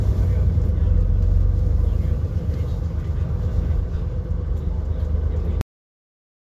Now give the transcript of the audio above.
(no speech)